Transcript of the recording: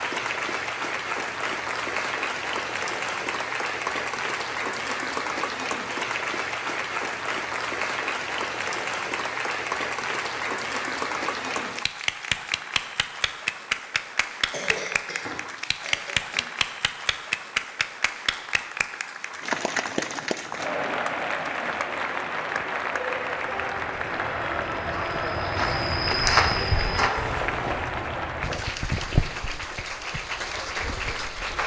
(no speech)